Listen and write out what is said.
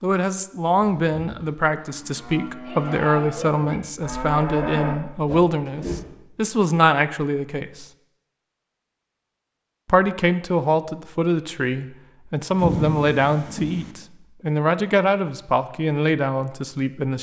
Though it has long been the practice to speak of the early settlements as founded in a wilderness, this was not actually the case. The party came to a halt at the foot of the tree, and some of them lay down to eat, and the Raja got out of his palki and lay down to sleep in the